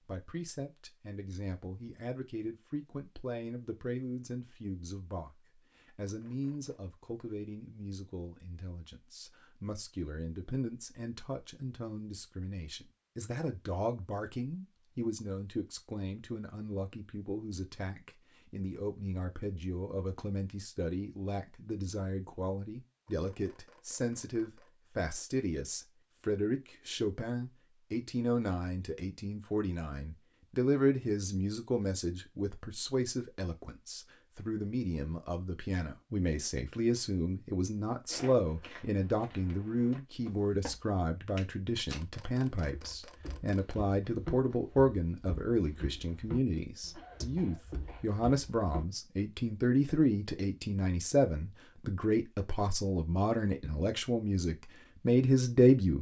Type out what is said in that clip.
By precept and example he advocated frequent playing of the preludes and fugues of Bach as a means of cultivating musical intelligence, muscular independence, and touch and tone discrimination. "Is that a dog barking?" he was known to exclaim to an unlucky pupil whose attack in the opening arpeggio of a Clementi study lacked the desired quality. Delicate, sensitive, fastidious, Frédéric Chopin, 1809 to 1849, delivered his musical message with persuasive eloquence through the medium of the piano. We may safely assume it was not slow in adopting the rude keyboard ascribed by tradition to panpipes and applied to the portable organ of early Christian communities. Youth, Johannes Brahms, 1833 to 1897, the great apostle of modern intellectual music, made his debut